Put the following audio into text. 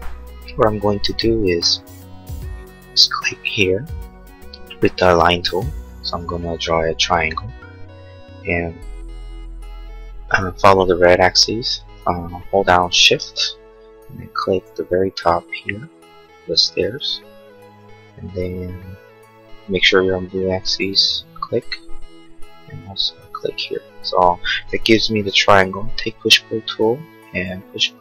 what I'm going to do is just click here with the line tool. So I'm going to draw a triangle, and I'm going to follow the red axis, hold down shift, and then click the very top here, the stairs, and then make sure you're on blue axis, click, and also click here. So that gives me the triangle. Take push pull tool and push